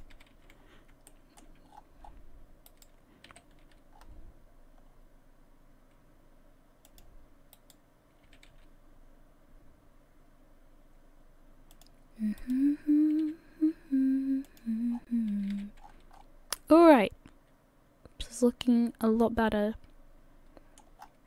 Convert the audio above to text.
Alright. This is looking a lot better.